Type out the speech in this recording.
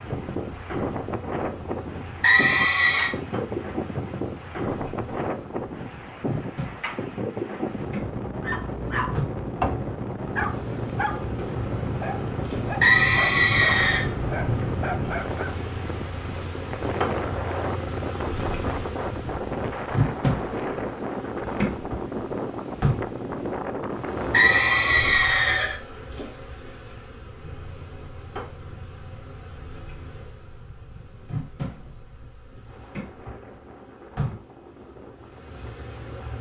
(no speech)